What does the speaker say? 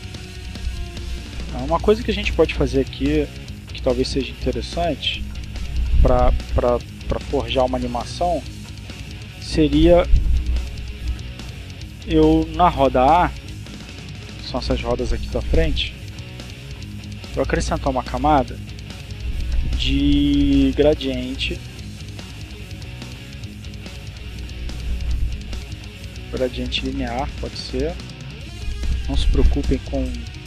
Uma coisa que a gente pode fazer aqui, que talvez seja interessante para forjar uma animação, seria eu na roda A, que são essas rodas aqui da frente, eu acrescentar uma camada de gradiente linear, pode ser. Não se preocupem com